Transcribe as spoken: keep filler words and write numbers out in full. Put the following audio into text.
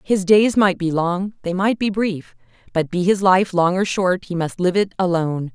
His days might be long, they might be brief, but be his life long or short, he must live it alone.